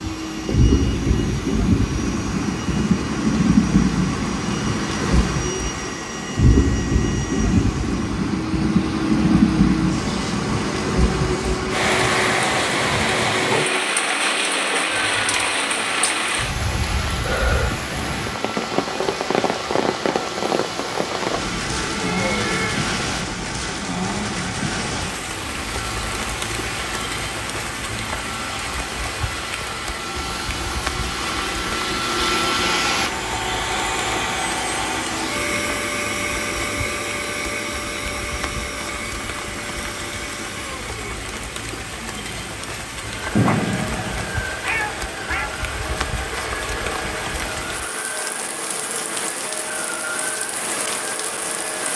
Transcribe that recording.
(no speech)